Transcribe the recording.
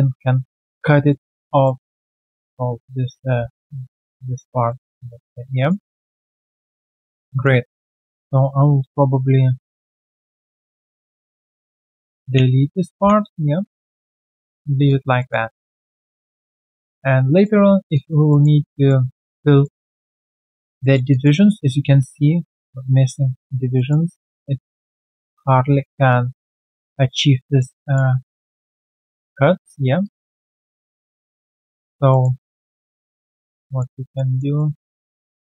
and can cut it off of this part here. Great. So I will probably delete this part here, leave it like that. And later on, if we will need to fill the divisions, as you can see, missing divisions, it hardly can achieve this cuts, yeah. So what we can do,